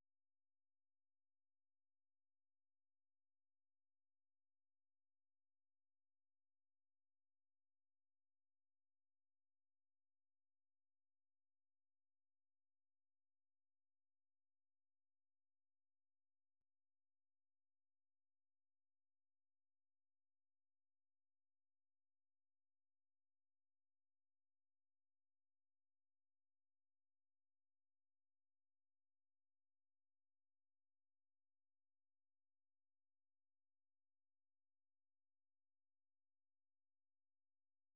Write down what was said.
(no speech)